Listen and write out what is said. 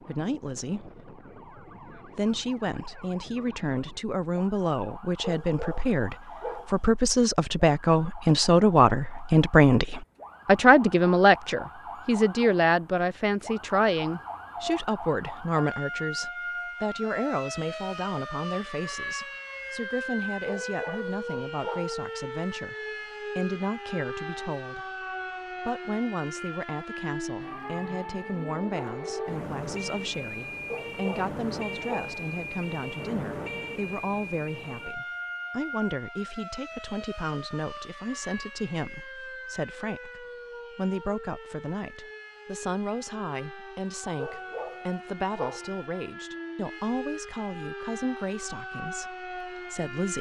"Good night, Lizzie." Then she went, and he returned to a room below, which had been prepared for purposes of tobacco and soda water and brandy. "I tried to give him a lecture. He's a dear lad, but I fancy trying." "Shoot upward, Norman archers, that your arrows may fall down upon their faces." Sir Griffin had as yet heard nothing about Greystock's adventure, and did not care to be told. But when once they were at the castle, and had taken warm baths and glasses of sherry, and got themselves dressed and had come down to dinner, they were all very happy. "I wonder if he'd take a 20-pound note if I sent it to him," said Frank, when they broke up for the night. The sun rose high and sank, and the battle still raged. "He'll always call you Cousin Greystockings," said Lizzie.